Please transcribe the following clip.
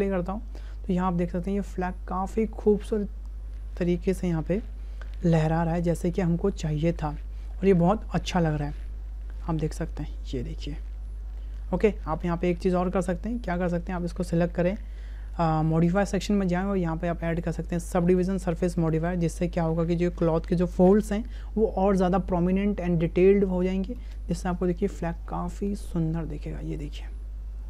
Play करता हूँ तो यहाँ आप देख सकते हैं ये फ्लैग काफ़ी खूबसूरत तरीके से यहाँ पे लहरा रहा है जैसे कि हमको चाहिए था और ये बहुत अच्छा लग रहा है, आप देख सकते हैं। ये देखिए ओके। आप यहाँ पे एक चीज़ और कर सकते हैं, क्या कर सकते हैं, आप इसको सिलेक्ट करें, मॉडिफाई सेक्शन में जाएं और यहाँ पे आप ऐड कर सकते हैं सब डिवीज़न सरफेस मॉडिफायर, जिससे क्या होगा कि जो क्लॉथ के जो फोल्ड्स हैं वो और ज़्यादा प्रोमिनेंट एंड डिटेल्ड हो जाएंगे, जिससे आपको देखिए फ्लैग काफ़ी सुंदर दिखेगा। ये देखिए